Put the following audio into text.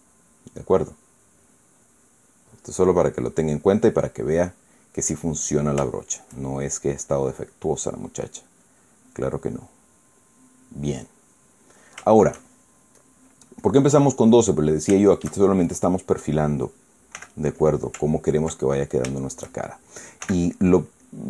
¿De acuerdo? Esto es solo para que lo tenga en cuenta y para que vea que sí funciona la brocha. No es que ha estado defectuosa la muchacha. Claro que no. Bien. Ahora, ¿por qué empezamos con 12? Pues le decía yo, aquí solamente estamos perfilando, ¿de acuerdo?, cómo queremos que vaya quedando nuestra cara. Y lo